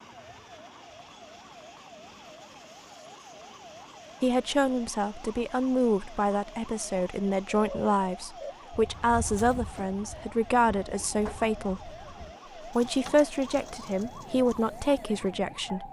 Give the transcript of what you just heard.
He had shown himself to be unmoved by that episode in their joint lives, which Alice's other friends had regarded as so fatal. When she first rejected him, he would not take his rejection,